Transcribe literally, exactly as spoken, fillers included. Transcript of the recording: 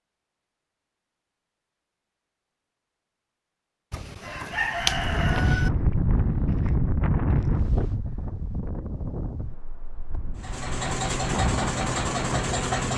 (no speech)